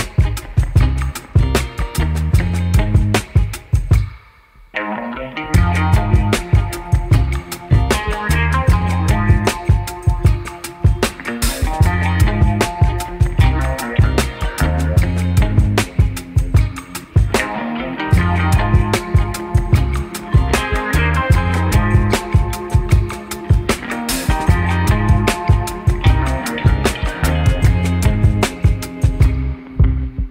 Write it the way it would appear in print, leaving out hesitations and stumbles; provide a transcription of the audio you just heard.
(no speech)